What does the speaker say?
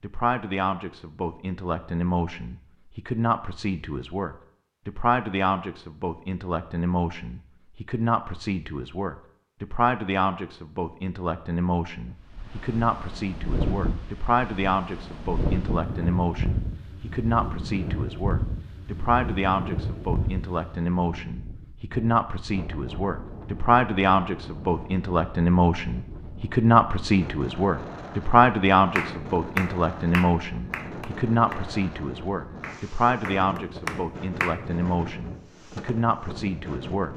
Deprived of the objects of both intellect and emotion, he could not proceed to his work. Deprived of the objects of both intellect and emotion, he could not proceed to his work. Deprived of the objects of both intellect and emotion, he could not proceed to his work. Deprived of the objects of both intellect and emotion, he could not proceed to his work. Deprived of the objects of both intellect and emotion, he could not proceed to his work. Deprived of the objects of both intellect and emotion, he could not proceed to his work. Deprived of the objects of both intellect and emotion, he could not proceed to his work. Deprived of the objects of both intellect and emotion, he could not proceed to his work.